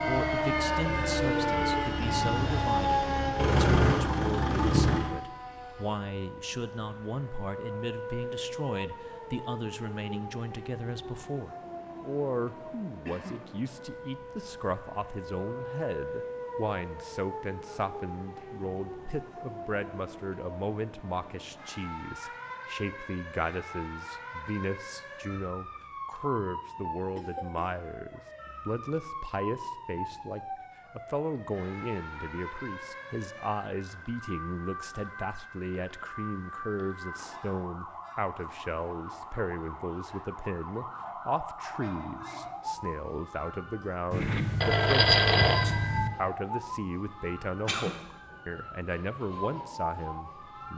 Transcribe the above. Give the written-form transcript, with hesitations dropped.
For if extended substance could be so divided as from which war could be separate, why should not one part admit of being destroyed, the others remaining joined together as before? Or who was it used to eat the scruff off his own head? Wine soaked and softened, rolled pith of bread mustard, a moment mawkish cheese. Shapely goddesses, Venus, Juno, curves the world admires. Bloodless, pious face like a fellow going in to be a priest. His eyes beating look steadfastly at cream curves of stone, out of shells, periwinkles with a pin, off trees, snails out of the ground, the French out of the sea with bait on a hook, and I never once saw him